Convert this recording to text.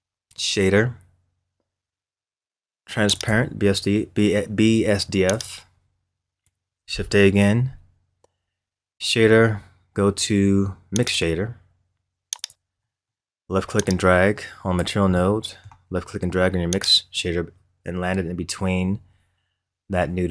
shader, transparent, BSDF, Shift A again, shader, go to mix shader, left click and drag on material node, left click and drag on your mix shader and land it in between that new